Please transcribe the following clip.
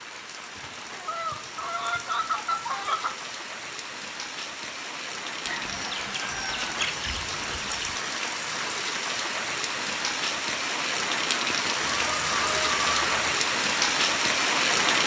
(no speech)